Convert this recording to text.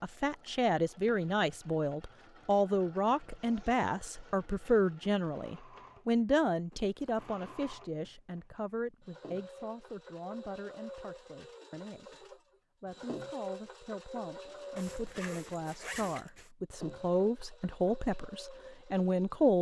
A fat shad is very nice boiled, although rock and bass are preferred generally. When done, take it up on a fish dish and cover it with egg sauce or drawn butter and parsley and egg. Let them scald till plump and put them in a glass jar with some cloves and whole peppers, and when cold,